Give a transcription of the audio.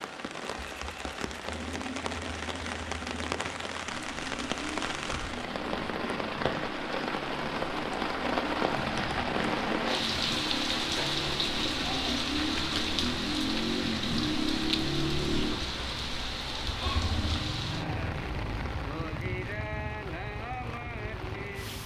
(no speech)